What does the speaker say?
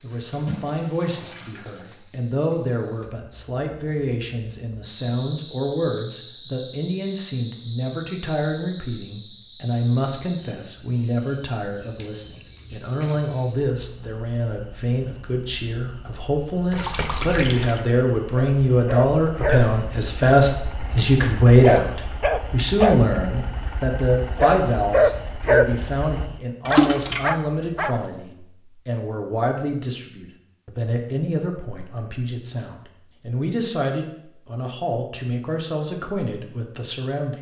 There were some fine voices to be heard, and though there were but slight variations in the sounds or words, the Indians seemed never to tire in repeating, and I must confess we never tired of listening. Yet underlying all this there ran a vein of good cheer, of hopefulness. "Butter you have there would bring you $1 a pound as fast as you could weigh it out." We soon learned that the bivalves were to be found in almost unlimited quantity, and were widely distributed than at any other point on Puget Sound, and we decided on a halt to make ourselves acquainted with the surroundings.